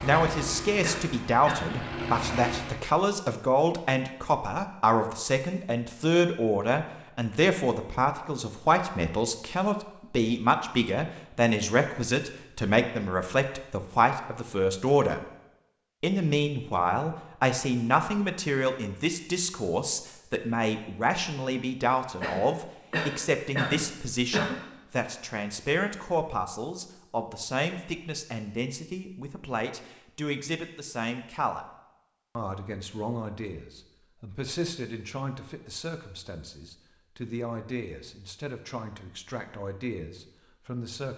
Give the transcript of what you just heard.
Now it is scarce to be doubted but that the colours of gold and copper are of the second and third order, and therefore the particles of white metals cannot be much bigger than is requisite to make them reflect the white of the first order. In the meanwhile, I see nothing material in this discourse that may rationally be doubted of, excepting this position, that transparent corpuscles of the same thickness and density with a plate do exhibit the same colour. Hard against wrong ideas, and persisted in trying to fit the circumstances to the ideas instead of trying to extract ideas from the circumstances.